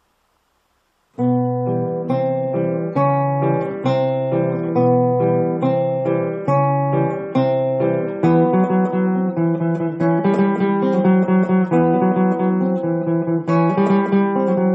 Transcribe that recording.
(no speech)